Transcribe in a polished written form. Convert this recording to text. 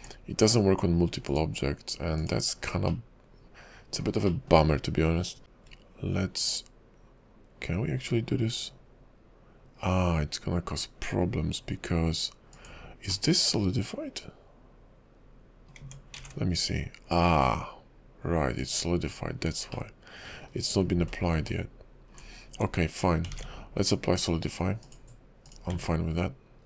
It doesn't work on multiple objects, and that's it's a bit of a bummer, to be honest. Can we actually do this? It's gonna cause problems because... Is this solidified? Let me see. Right, it's solidified, that's why. It's not been applied yet. Okay, fine. Let's apply solidify. I'm fine with that.